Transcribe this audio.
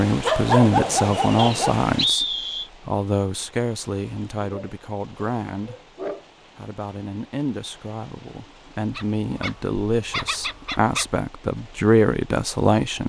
which presented itself on all sides, although scarcely entitled to be called grand, had about an indescribable, and to me a delicious, aspect of dreary desolation.